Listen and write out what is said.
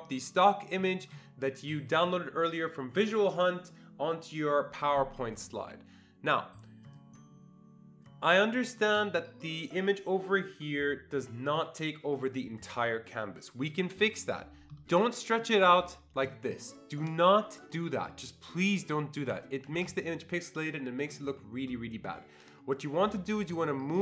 the stock image that you downloaded earlier from Visual Hunt onto your PowerPoint slide. Now, I understand that the image over here does not take over the entire canvas. We can fix that. Don't stretch it out like this. Do not do that. Just please don't do that. It makes the image pixelated and it makes it look really, really bad. What you want to do is you want to move